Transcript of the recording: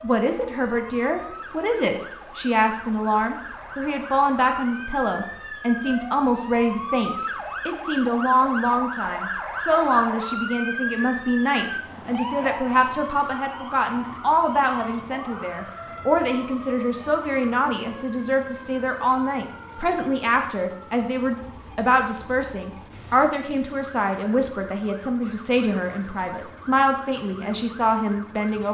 "What is it, Herbert dear? What is it?" she asked in alarm, for he had fallen back on his pillow, and seemed almost ready to faint. It seemed a long, long time, so long that she began to think it must be night, and to fear that perhaps her papa had forgotten all about having sent her there, or that he considered her so very naughty as to deserve to stay there all night. Presently after, as they were about dispersing, Arthur came to her side and whispered that he had something to say to her in private. She smiled faintly as she saw him bending over